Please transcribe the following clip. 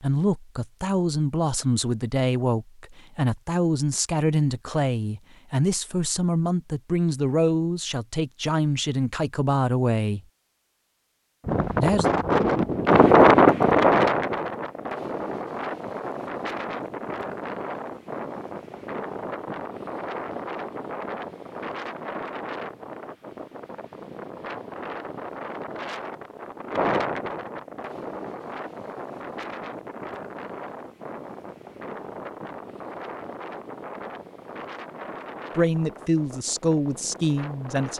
And look, 1,000 blossoms with the day woke, and 1,000 scattered into clay, and this first summer month that brings the rose shall take Jaimshid and Kaikobad away. There's... brain that fills the skull with schemes, and its